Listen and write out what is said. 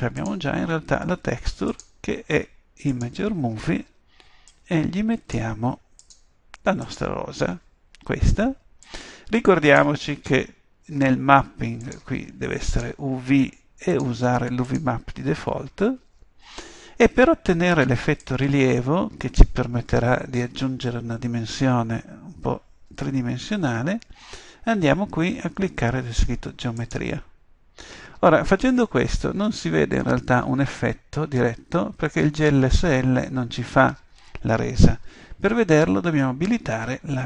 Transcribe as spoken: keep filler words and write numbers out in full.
abbiamo già in realtà la texture che è Imager Movie e gli mettiamo la nostra rosa, questa. Ricordiamoci che nel mapping qui deve essere U V e usare l'U V Map di default, e per ottenere l'effetto rilievo che ci permetterà di aggiungere una dimensione un po' tridimensionale, andiamo qui a cliccare sul scritto geometria. Ora, facendo questo non si vede in realtà un effetto diretto perché il G L S L non ci fa la resa. Per vederlo dobbiamo abilitare la